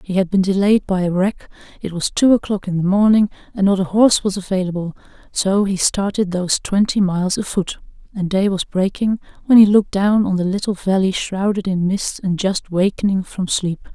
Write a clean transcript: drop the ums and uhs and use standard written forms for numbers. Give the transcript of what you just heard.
He had been delayed by a wreck, it was 2 o'clock in the morning, and not a horse was available, so he started those 20 miles afoot. And day was breaking when he looked down on the little valley shrouded in mist and just wakening from sleep.